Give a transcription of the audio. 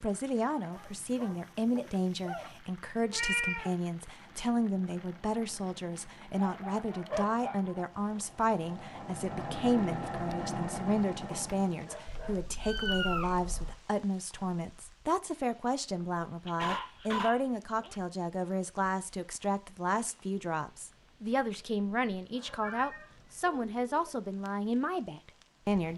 Brasiliano, perceiving their imminent danger, encouraged his companions, telling them they were better soldiers and ought rather to die under their arms fighting, as it became men of courage, than surrender to the Spaniards, who would take away their lives with the utmost torments. "That's a fair question," Blount replied, inverting a cocktail jug over his glass to extract the last few drops. The others came running, and each called out, "Someone has also been lying in my bed." Spaniard